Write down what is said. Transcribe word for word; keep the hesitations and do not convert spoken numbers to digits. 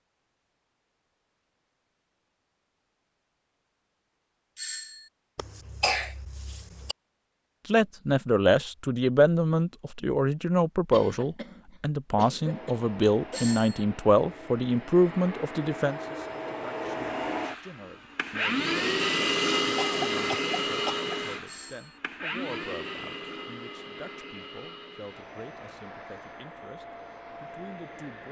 it led nevertheless to the abandonment of the original proposal and the passing of a bill in nineteen twelve for the improvement of the defenses of the british generally. Then a war broke out in which the Dutch people felt a great and sympathetic interest between the two